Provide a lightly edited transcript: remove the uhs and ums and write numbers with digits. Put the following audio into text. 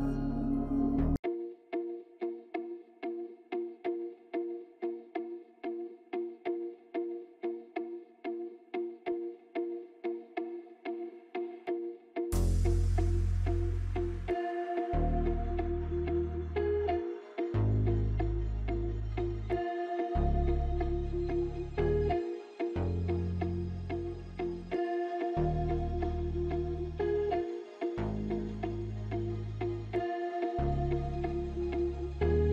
(no speech)